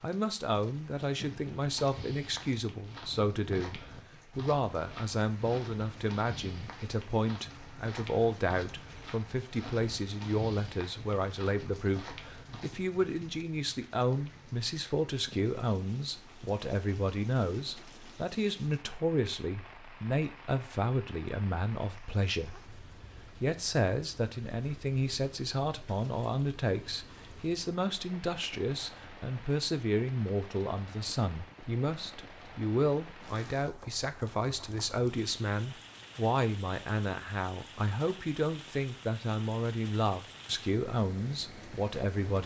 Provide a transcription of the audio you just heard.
I must own that I should think myself inexcusable so to do, the rather as I am bold enough to imagine it a point out of all doubt, from 50 places in your letters were I to labour the proof, if you would ingenuously own Mrs. Fortescue owns what everybody knows, that he is notoriously, nay avowedly, a man of pleasure, yet says that in anything he sets his heart upon or undertakes, he is the most industrious and persevering mortal under the sun. You will, I doubt, be sacrificed to this odious man. Why, my Anna Howe, I hope you don't think that I'm already in love. Fortescue owns what everybody